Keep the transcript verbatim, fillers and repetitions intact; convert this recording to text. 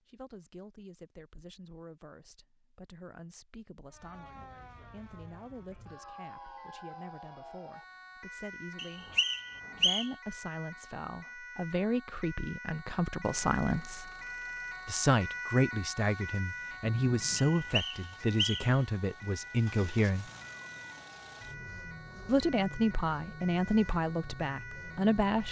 She felt as guilty as if their positions were reversed, but to her unspeakable astonishment, Anthony not only lifted his cap, which he had never done before, but said easily, "Then a silence fell, a very creepy, uncomfortable silence." The sight greatly staggered him, and he was so affected that his account of it was incoherent. He looked at Anthony Pye, and Anthony Pye looked back, unabashed